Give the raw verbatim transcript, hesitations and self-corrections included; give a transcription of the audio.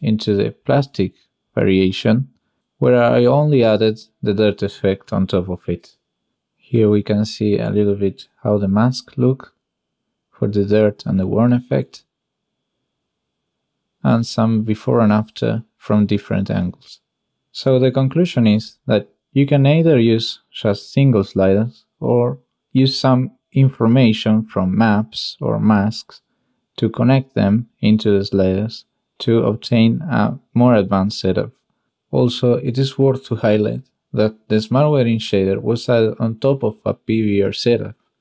into the plastic variation, where I only added the dirt effect on top of it. Here we can see a little bit how the mask look for the dirt and the worn effect, and some before and after from different angles. So the conclusion is that you can either use just single sliders or use some information from maps or masks to connect them into the sliders to obtain a more advanced setup. Also, it is worth to highlight that the Smart Weathering shader was added on top of a P V R setup,